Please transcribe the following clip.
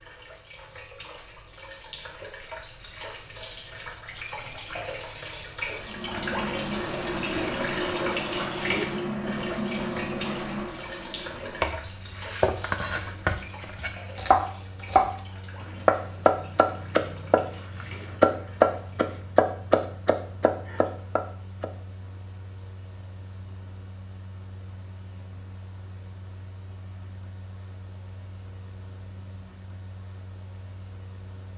(no speech)